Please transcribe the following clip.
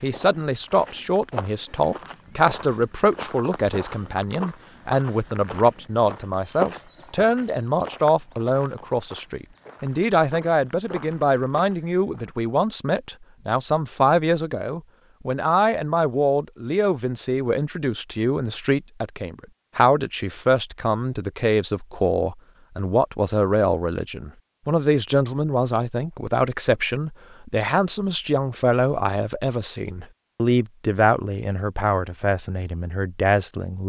He suddenly stopped short in his talk, cast a reproachful look at his companion, and with an abrupt nod to myself, turned and marched off alone across the street. Indeed, I think I had better begin by reminding you that we once met, now some 5 years ago, when I and my ward, Leo Vincey, were introduced to you in the street at Cambridge. How did she first come to the caves of Kor, and what was her real religion? One of these gentlemen was, I think, without exception, the handsomest young fellow I have ever seen. He believed devoutly in her power to fascinate him, in her dazzling,